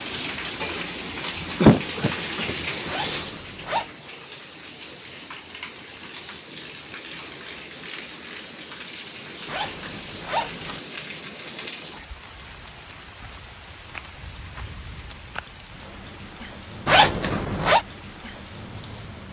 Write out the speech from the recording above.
(no speech)